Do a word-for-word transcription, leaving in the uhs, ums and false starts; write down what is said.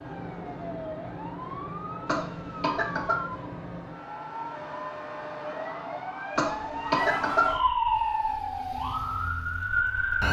(no speech)